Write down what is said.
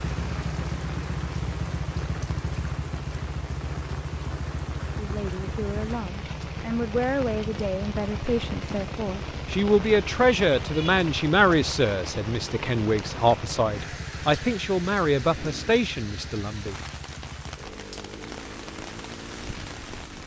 The lady if he were alone, and would wear away the day in better patience therefore. She will be a treasure to the man she marries, sir, said Mr. Kenwigs, half aside. I think she'll marry above her station, Mr. Lumbey.